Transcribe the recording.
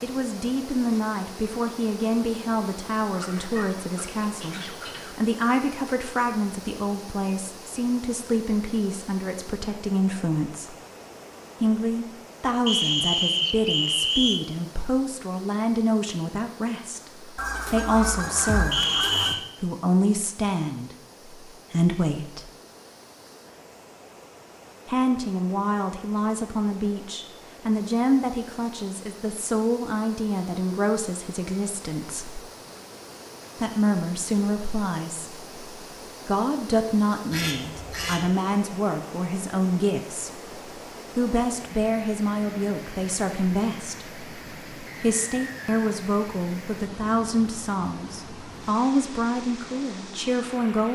It was deep in the night before he again beheld the towers and turrets of his castle, and the ivy-covered fragments of the old place seemed to sleep in peace under its protecting influence. Hingly, thousands at his bidding speed and post o'er land and ocean without rest. They also serve, who only stand and wait. Panting and wild, he lies upon the beach, and the gem that he clutches is the sole idea that engrosses his existence. That murmur soon replies, God doth not need either man's work or his own gifts. Who best bear his mild yoke, they serve him best. His state air was vocal with 1,000 songs. All was bright and clear, cheerful and golden.